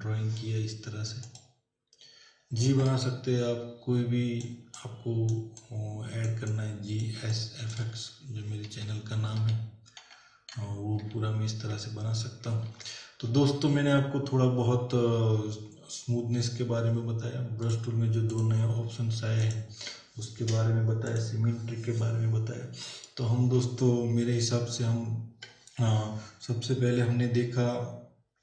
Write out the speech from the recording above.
Drawing की है इस तरह से। जी बना सकते हैं आप, कोई भी आपको ऐड करना है GSFX जो मेरे चैनल का नाम है, वो पूरा मैं इस तरह से बना सकता हूँ। तो दोस्तों मैंने आपको थोड़ा बहुत स्मूथनेस के बारे में बताया, ब्रश टूल में जो 2 नए ऑप्शंस आए हैं उसके बारे में बताया, सिमेट्री के बारे में बताया। तो हम दोस्तों मेरे हिसाब से हम सबसे पहले हमने देखा